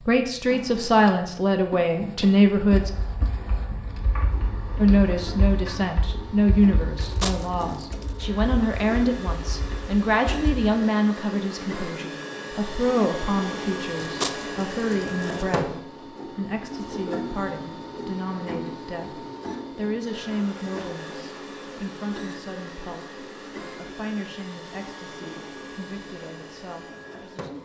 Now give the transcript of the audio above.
Great streets of silence led away to neighborhoods. No notice, no dissent, no universe, no laws. She went on her errand at once, and gradually the young man recovered his composure. A throe upon the features, a hurry in the breath, an ecstasy of parting, denominated death. There is a shame of nobleness, confronting sudden pelf, a finer shame of ecstasy, convicted of itself.